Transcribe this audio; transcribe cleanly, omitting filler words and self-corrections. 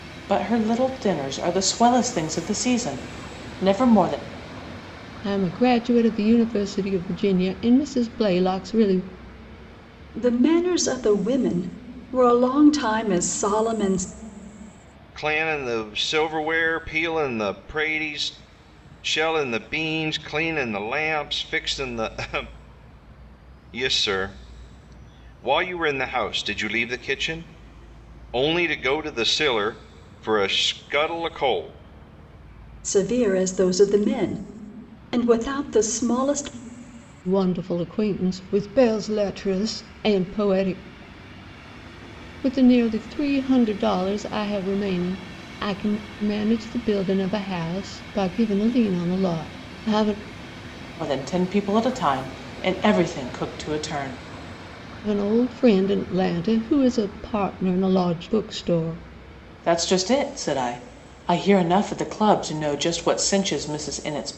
But her little dinners are the swellest things of the season. Never more than... I'm a graduate of the University of Virginia, and Mrs. Blaylock's really... The manners of the women were a long time as solemn and... Cleaning the silverware, peeling the praties, shelling the beans, cleaning the lamps, fixing the... Yes, sir. While you were in the house, did you leave the kitchen? Only to go to the cellar for a scuttle of coal. Severe as those of the men, and without the smallest... Wonderful acquaintance with belles lettres and poetic. With the nearly $300 I have remaining, I can manage the building of a house by giving a lien on the lot. I haven't more than 10 people at a time, and everything cooked to a turn. I have an old friend in Atlanta who is a partner in a large bookstore. That's just it, said I. I hear enough at the club to know just what cinches Mrs. Innett's